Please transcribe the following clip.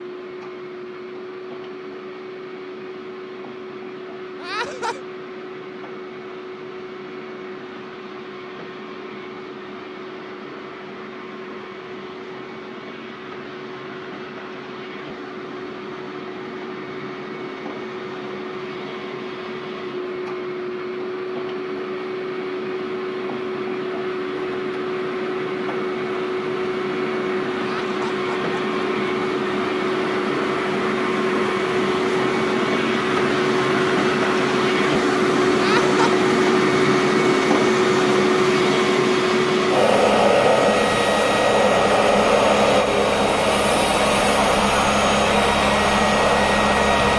(no speech)